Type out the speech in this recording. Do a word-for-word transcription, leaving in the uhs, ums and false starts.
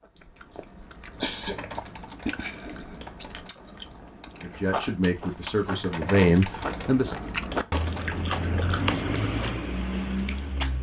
Jet should make with the surface of the vein and the